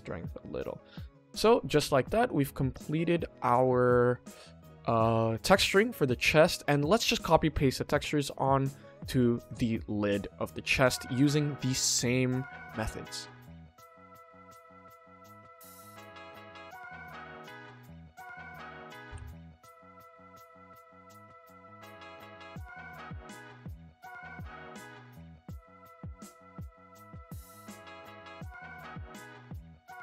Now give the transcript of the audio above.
strength a little. So just like that, we've completed our texturing for the chest, and let's just copy paste the textures on to the lid of the chest using the same methods.